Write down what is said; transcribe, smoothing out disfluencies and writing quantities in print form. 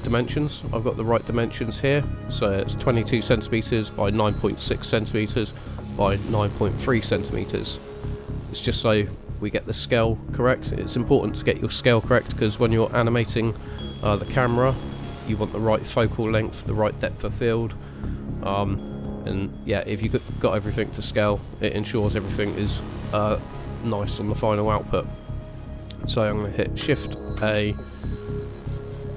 dimensions. I've got the right dimensions here, so it's 22 centimeters by 9.6 centimeters by 9.3 centimeters. It's just so we get the scale correct. It's important to get your scale correct because when you're animating the camera, you want the right focal length, the right depth of field, and yeah, if you've got everything to scale, it ensures everything is nice on the final output. So I'm going to hit Shift A,